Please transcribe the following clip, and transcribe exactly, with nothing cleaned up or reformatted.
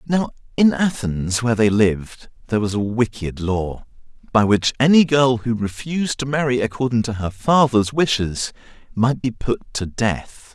Now, in Athens, where they lived, there was a wicked law, by which any girl who refused to marry according to her father's wishes might be put to death.